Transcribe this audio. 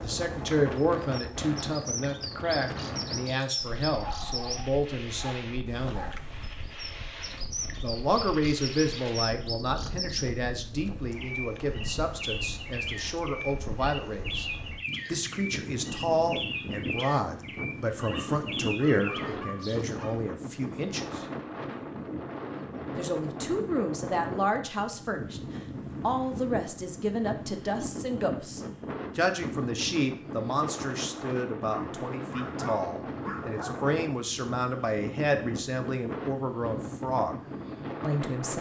The Secretary of War found it too tough a nut to crack, and he asked for help, so Bolton is sending me down there. The longer rays of visible light will not penetrate as deeply into a given substance as the shorter ultraviolet rays. This creature is tall and broad, but from front to rear it can measure only a few inches. There's only 2 rooms of that large house furnished. All the rest is given up to dusts and ghosts. Judging from the sheep, the monster stood about 20 feet tall, and its frame was surmounted by a head resembling an overgrown frog. To himself.